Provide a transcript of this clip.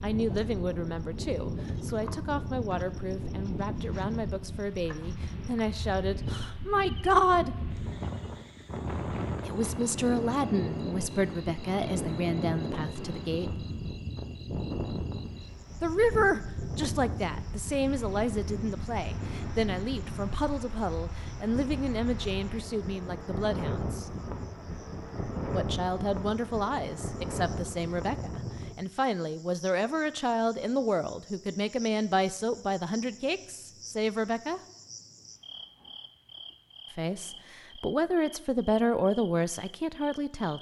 I knew Living would remember too, so I took off my waterproof and wrapped it around my books for a baby. Then I shouted, "My God!" "It was Mr. Aladdin," whispered Rebecca as they ran down the path to the gate. "The river!" Just like that, the same as Eliza did in the play. Then I leaped from puddle to puddle, and Living and Emma Jane pursued me like the bloodhounds. What child had wonderful eyes, except the same Rebecca? And finally, was there ever a child in the world who could make a man buy soap by the 100 cakes, save Rebecca? Face. But whether it's for the better or the worse, I can't hardly tell.